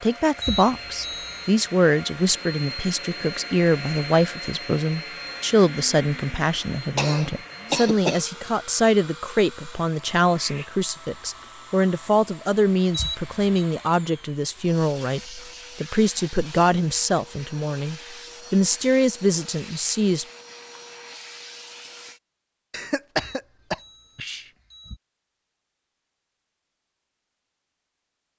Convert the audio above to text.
Take back the box." These words, whispered in the pastry cook's ear by the wife of his bosom, chilled the sudden compassion that had warmed him. Suddenly, as he caught sight of the crape upon the chalice and the crucifix, or in default of other means of proclaiming the object of this funeral rite, the priest had put God himself into mourning. The mysterious visitant was seized.